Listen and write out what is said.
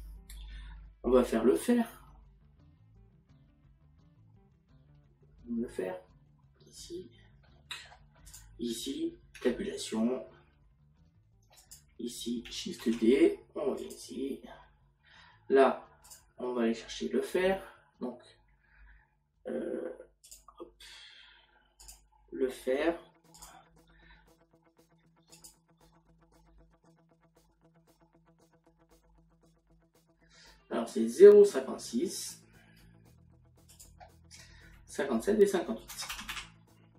On va faire le fer. Le fer. Ici. Ici, tabulation. Ici, Shift D. On vient ici. Là, on va aller chercher le fer. Donc, le fer. Alors c'est 0,56, 57 et 58.